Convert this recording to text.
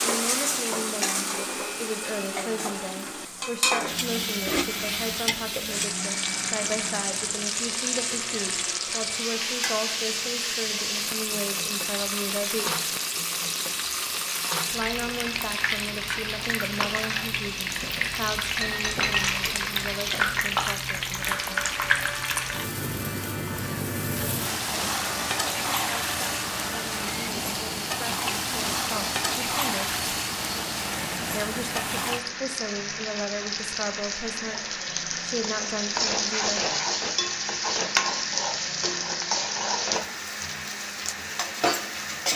enormous meeting bands. It was early closing day. Were stretched motionless with their heads on pocket handkerchiefs, side by side, within a few feet of the seat, while 2 or 3 golf gracefully skirted the incoming waves and settled near their boots. Lying on one's back, one would have seen nothing but muddle and confusion, clouds turning into rain and willows and clusters in the distance. There was her spectacles, her sewing, and a letter with the Scarborough postmark. She had not done anything either.